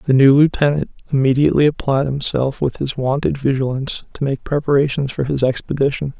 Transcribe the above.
The new lieutenant immediately applied himself with his wonted vigilance to make preparations for his expedition.